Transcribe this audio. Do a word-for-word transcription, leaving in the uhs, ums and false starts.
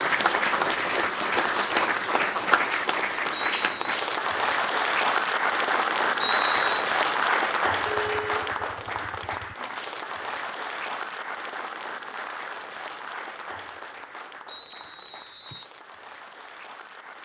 (no speech)